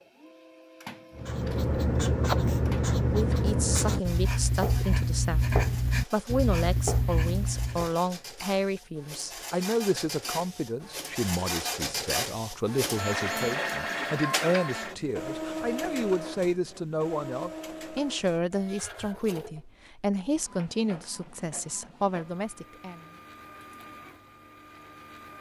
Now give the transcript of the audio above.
with its sucking beak stuck into the sand. But with no legs or wings or long, hairy feelers. "I know this is a confidence," she modestly said after a little hesitation, and in earnest tears. "I know you would say this to no one else." Ensured his tranquility and his continued successes over domestic animals.